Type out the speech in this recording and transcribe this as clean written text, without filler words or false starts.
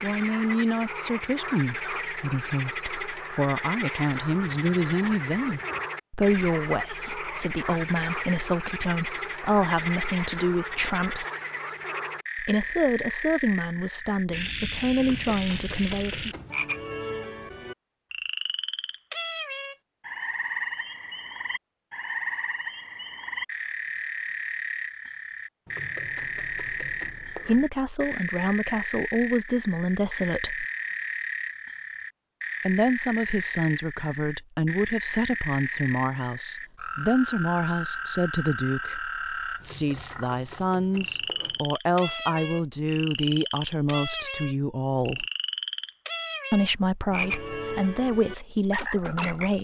"Why name ye not Sir Tristram?" said his host, "for I account him as good as any of them." "Go your way," said the old man in a sulky tone. "I'll have nothing to do with tramps." In a third a serving man was standing, eternally trying to convey a piece. In the castle and round the castle all was dismal and desolate. And then some of his sons recovered, and would have set upon Sir Marhaus. Then Sir Marhaus said to the Duke, "Cease thy sons, or else I will do the uttermost to you all." Punish my pride, and therewith he left the room in a rage.